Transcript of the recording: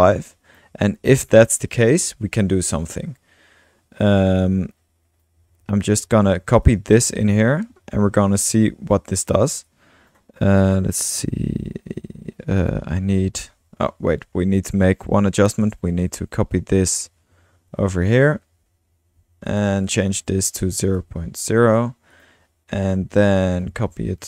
5. And if that's the case, we can do something. I'm just gonna copy this in here, and we're gonna see what this does. Let's see. We need to make one adjustment. We need to copy this over here and change this to 0.0, and then copy it